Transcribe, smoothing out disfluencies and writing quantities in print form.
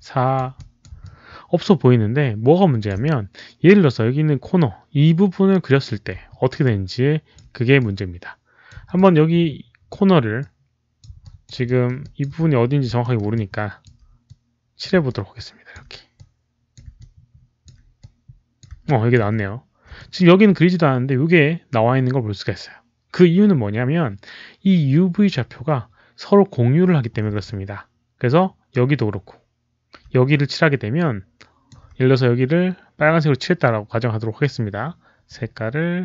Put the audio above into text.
4 없어 보이는데 뭐가 문제냐면 예를 들어서 여기 있는 코너 이 부분을 그렸을 때 어떻게 되는지 그게 문제입니다. 한번 여기 코너를 지금 이 부분이 어딘지 정확하게 모르니까 칠해 보도록 하겠습니다. 이렇게 여기 나왔네요. 지금 여기는 그리지도 않았는데 이게 나와 있는 걸 볼 수가 있어요. 그 이유는 뭐냐면 이 UV 좌표가 서로 공유를 하기 때문에 그렇습니다. 그래서 여기도 그렇고 여기를 칠하게 되면 예를 들어서 여기를 빨간색으로 칠했다라고 가정하도록 하겠습니다. 색깔을